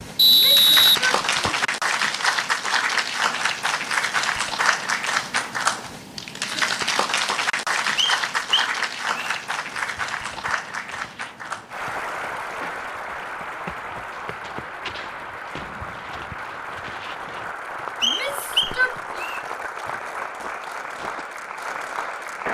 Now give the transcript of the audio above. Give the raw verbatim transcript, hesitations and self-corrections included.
(no speech)